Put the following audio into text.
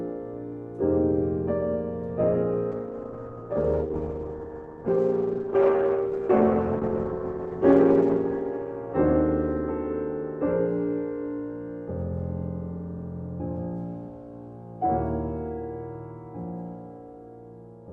(no speech)